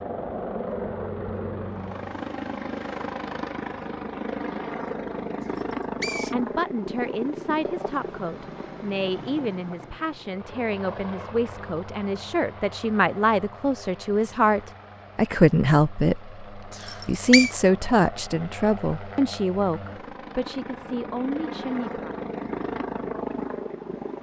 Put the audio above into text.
and buttoned her inside his topcoat, nay, even in his passion tearing open his waistcoat and his shirt that she might lie the closer to his heart. I couldn't help it. You seemed so touched and troubled. And she awoke, but she could see only chimney pot.